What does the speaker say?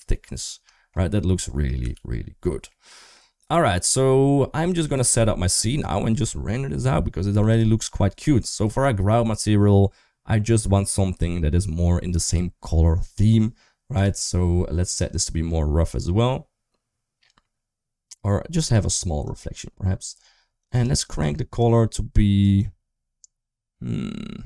thickness, right? That looks really, really good. All right, so I'm just gonna set up my scene now and just render this out because it already looks quite cute. So for our ground material, I just want something that is more in the same color theme, right? So let's set this to be more rough as well. Or just have a small reflection perhaps. And let's crank the color to be